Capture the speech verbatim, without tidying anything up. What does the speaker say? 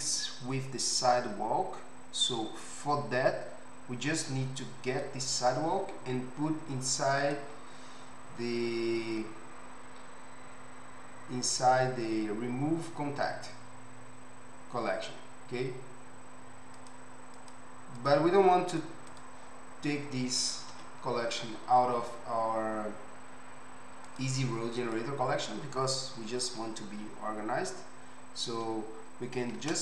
with the sidewalk. So for that we just need to get the sidewalk and put inside the inside the remove contact collection. Okay, but we don't want to take this collection out of our easy road generator collection because we just want to be organized. So we can just